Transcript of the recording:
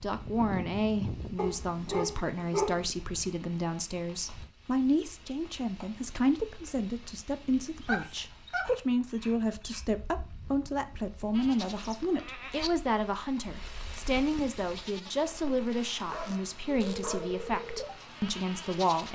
Doc Warren, eh? mused Thong to his partner as Darcy preceded them downstairs. My niece, Jane Champion, has kindly consented to step into the bridge, which means that you will have to step up onto that platform in another half-minute. It was that of a hunter, standing as though he had just delivered a shot and was peering to see the effect, against the wall.